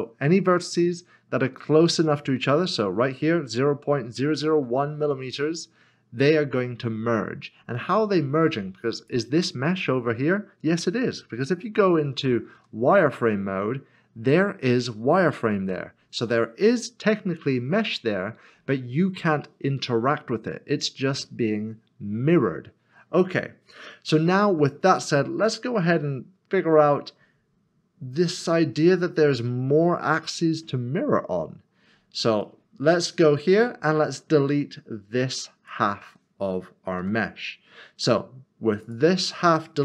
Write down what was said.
any vertices that are close enough to each other, so right here, 0.001 millimeters, they are going to merge. And how are they merging? Because is this mesh over here? Yes, it is. Because if you go into wireframe mode, there is wireframe there. So there is technically mesh there, but you can't interact with it. It's just being mirrored. Okay, so now with that said, let's go ahead and figure out this idea that there's more axes to mirror on. So let's go here and let's delete this half of our mesh. So with this half deleted,